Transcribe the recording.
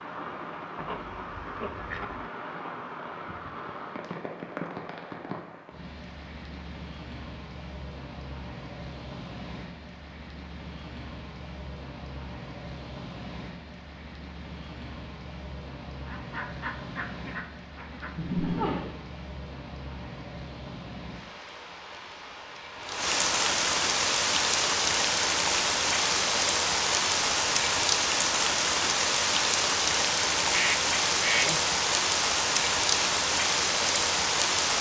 (no speech)